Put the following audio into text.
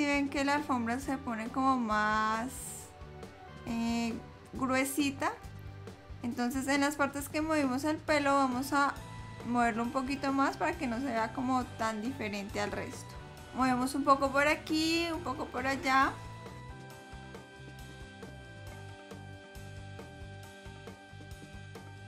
Y ven que la alfombra se pone como más gruesita. Entonces en las partes que movimos el pelo vamos a moverlo un poquito más para que no se vea como tan diferente al resto. Movemos un poco por aquí, un poco por allá.